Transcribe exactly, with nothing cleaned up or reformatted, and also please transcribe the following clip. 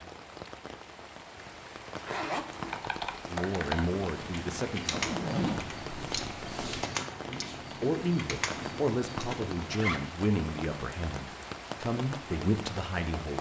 More and more to the second time. Or English, or less probably German, winning the upper hand. Coming, they went to the hiding hole